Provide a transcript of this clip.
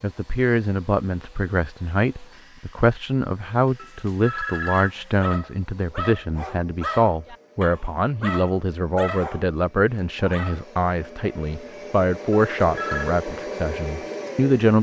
As the piers and abutments progressed in height, the question of how to lift the large stones into their positions had to be solved. Whereupon he leveled his revolver at the dead leopard, and shutting his eyes tightly, fired 4 shots in rapid succession. He knew the general